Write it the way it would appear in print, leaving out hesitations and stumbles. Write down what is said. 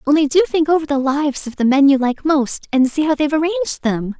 Only do think over the lives of the men you like most and see how they've arranged them.